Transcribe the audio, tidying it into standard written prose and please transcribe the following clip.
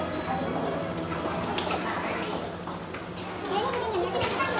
(no speech)